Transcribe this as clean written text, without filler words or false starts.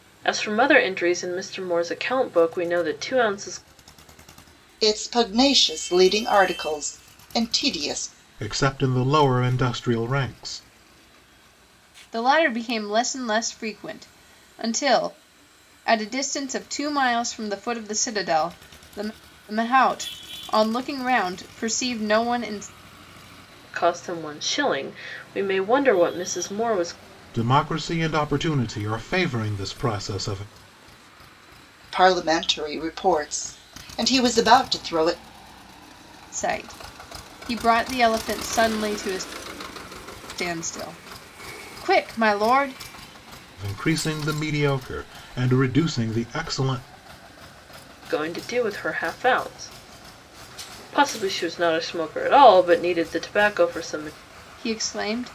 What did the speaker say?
As from other entries in Mr. Moore's account book, we know that 2 ounces... It's pugnacious leading articles, and tedious, except in the lower industrial ranks. The latter became less and less frequent, until, at a distance of 2 miles from the foot of the citadel, the mahout, on looking round, perceived no one and cost him 1 shilling. We may wonder what Mrs. Moore was... Democracy and opportunity are favoring this process of parliamentary reports, and he was about to throw it. Sight. He brought the elephant suddenly to a standstill. Quick, my lord! Increasing the mediocre and reducing the excellent. Going to do with her half-ounce. Possibly she was not a smoker at all, but needed the tobacco for some... He exclaimed.